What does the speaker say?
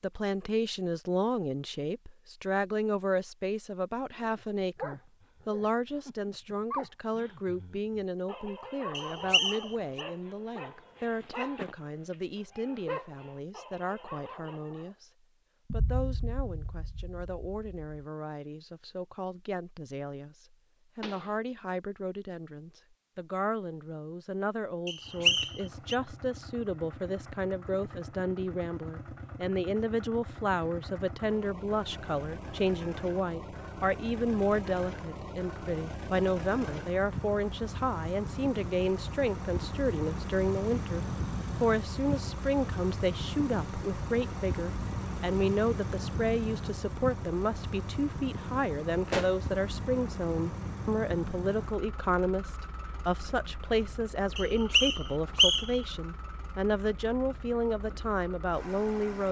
The plantation is long in shape, straggling over a space of about half an acre, the largest and strongest colored group being in an open clearing about midway in the length. There are tender kinds of the East Indian families that are quite harmonious, but those now in question are the ordinary varieties of so-called Ghent azaleas, and the hardy hybrid rhododendrons. The garland rose, another old sort, is just as suitable for this kind of growth as Dundee Rambler, and the individual flowers of a tender blush color, changing to white, are even more delicate and pretty. By November they are 4 inches high and seem to gain strength and sturdiness during the winter, for as soon as spring comes they shoot up with great vigor, and we know that the spray used to support them must be 2 feet higher than for those that are spring-sown. And political economist of such places as were incapable of cultivation, and of the general feeling of the time about lonely roads